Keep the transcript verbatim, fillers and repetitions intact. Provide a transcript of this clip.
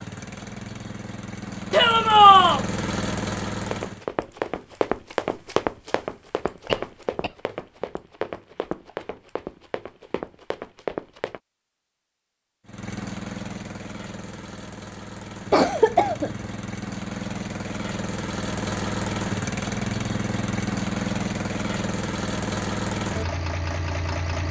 Kill them all!